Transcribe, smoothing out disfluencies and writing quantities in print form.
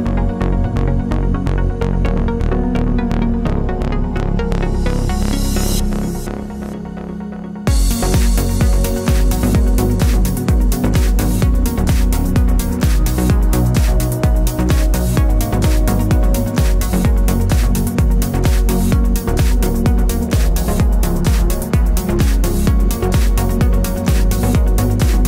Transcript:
(no speech)